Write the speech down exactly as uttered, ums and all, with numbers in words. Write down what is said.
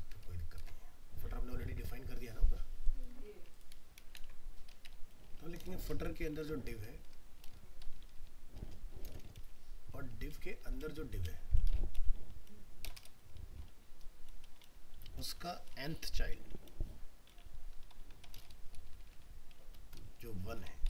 कोई दिक्कत नहीं है। फुटर हमने ऑलरेडी डिफाइन कर दिया ना ऊपर, तो लिखेंगे फुटर के अंदर जो डिव है और डिव के अंदर जो डिव है उसका nth चाइल्ड जो वन है